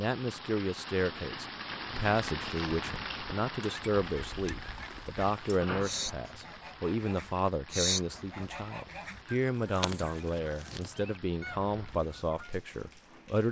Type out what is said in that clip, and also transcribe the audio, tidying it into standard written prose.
that mysterious staircase, a passage through which, not to disturb their sleep, the doctor and nurse pass, or even the father carrying the sleeping child. Here Madame Danglars, instead of being calmed by the soft picture, uttered